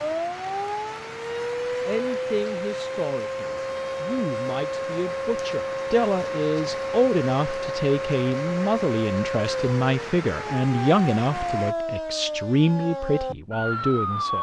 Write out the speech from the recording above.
Anything historical. You might be a butcher. Della is old enough to take a motherly interest in my figure, and young enough to look extremely pretty while doing so.